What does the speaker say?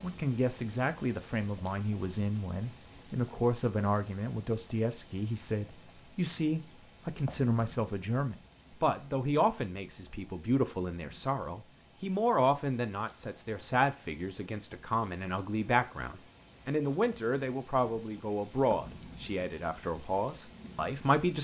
One can guess exactly the frame of mind he was in when, in the course of an argument with Dostoevsky, he said, "You see, I consider myself a German." But though he often makes his people beautiful in their sorrow, he more often than not sets their sad figures against a common and ugly background. "And in the winter they will probably go abroad," she added after a pause. "Life might be just